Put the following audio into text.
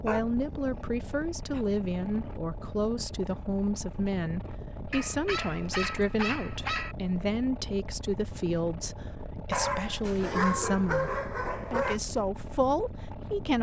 While Nibbler prefers to live in or close to the homes of men, he sometimes is driven out and then takes to the fields, especially in summer. "The bag is so full he can